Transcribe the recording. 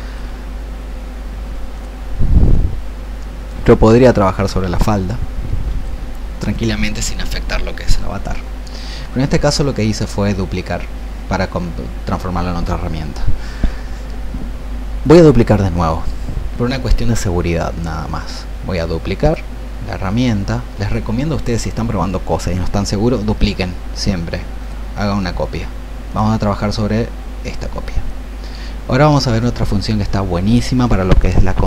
Yo podría trabajar sobre la falda tranquilamente sin afectar lo que es el avatar. Pero en este caso lo que hice fue duplicar para transformarlo en otra herramienta. Voy a duplicar de nuevo, por una cuestión de seguridad nada más. Voy a duplicar la herramienta. Les recomiendo a ustedes, si están probando cosas y no están seguros, dupliquen siempre. Hagan una copia. Vamos a trabajar sobre esta copia. Ahora vamos a ver otra función que está buenísima para lo que es la